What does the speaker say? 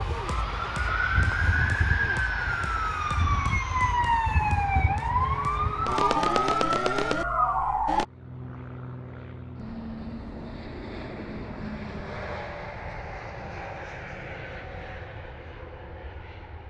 (no speech)